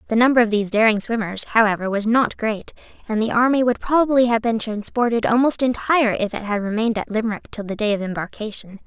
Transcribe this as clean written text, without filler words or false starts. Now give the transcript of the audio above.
The number of these daring swimmers, however, was not great, and the army would probably have been transported almost entire if it had remained at Limerick till the day of embarkation.